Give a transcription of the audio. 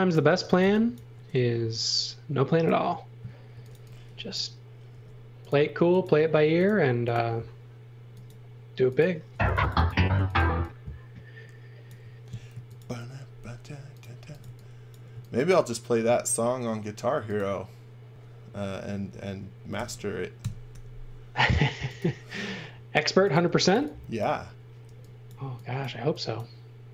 Sometimes the best plan is no plan at all. Just play it cool, play it by ear, and do it big. Maybe I'll just play that song on Guitar Hero and master it. Expert 100%? Yeah. Oh gosh, I hope so.